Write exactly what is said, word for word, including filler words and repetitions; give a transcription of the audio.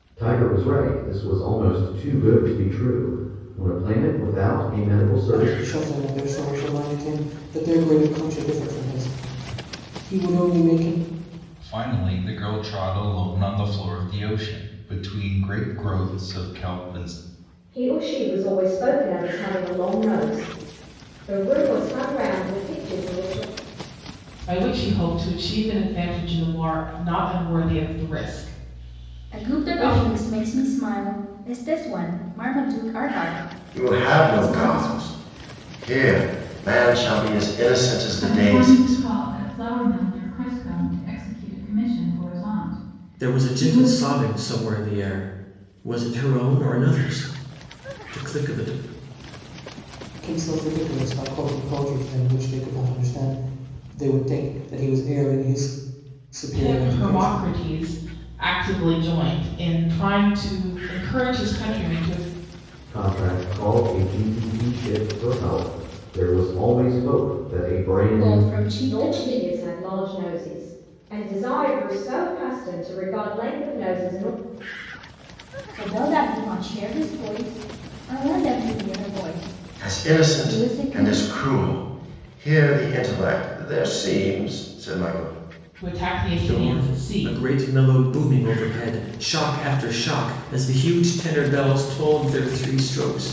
Tiger was right. This was almost too good to be true. On a planet without a medical service... Shelton and their source reminded him that their greater culture differed from his. He would only make him... Finally, the girl trod alone on the floor of the ocean, between great growths of kelp and... He or she was always spoken of as having a long nose. The room was hung round with pictures in which... by which he hoped to achieve an advantage in the war not unworthy of the risk. A group that always makes me smile is this one, Marmaduke Argyle. You will have no cause. Here, man shall be as innocent as the daisies. At Flowermill near Crescombe to execute a commission for his aunt. There was a gentle sobbing somewhere in the air. Was it her own or another's? The click of it. King felt ridiculous by quoting poetry to them which they could not understand. They would think that he was airing his superior education. Hermocrates actively joined in trying to encourage his countrymen to contract called a G P T ship for help. There was always hope that a brand new from chief North Indians had large noses, and Desire grew so accustomed to regard length of noses and so though that did not share his voice, I learned them to hear her voice. As innocent and as cruel. Here the intellect, there seems, said Michael. To attack the Athenians at sea. A great mellow booming overhead, shock after shock, as the huge tenor bells tolled their three strokes.